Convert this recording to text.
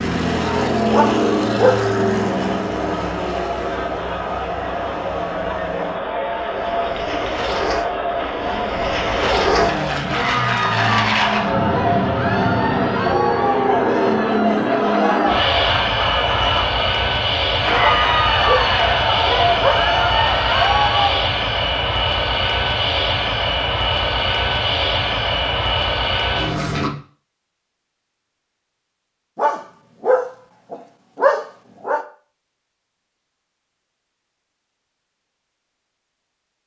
(no speech)